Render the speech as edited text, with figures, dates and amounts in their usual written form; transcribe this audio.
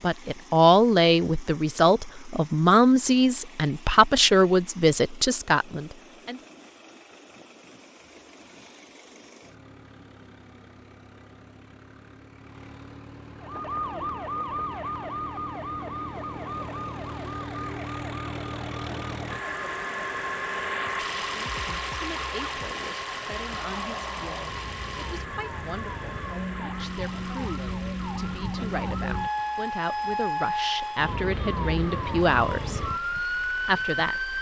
but it all lay with the result of Momsey's and Papa Sherwood's visit to Scotland. Their proved to be to write about went out with a rush after it had rained a few hours. After that,